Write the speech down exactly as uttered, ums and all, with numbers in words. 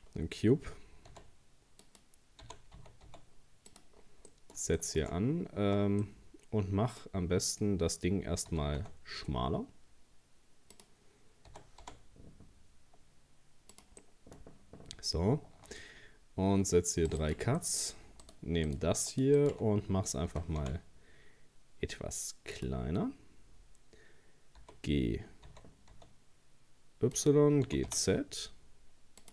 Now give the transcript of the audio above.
Ein Cube. Setz hier an ähm, und mach am besten das Ding erstmal schmaler. So. Und setz hier drei Cuts. Nehm das hier und mach's einfach mal etwas kleiner. G Y, G Z.